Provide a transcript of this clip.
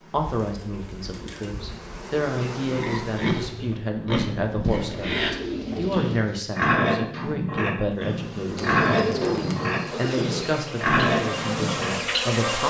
authorized the movements of the troops. Their idea is that a dispute had risen at the Horse Guards. The ordinary senator is a great deal better educated than the Commons can be, and they discussed the political conditions of the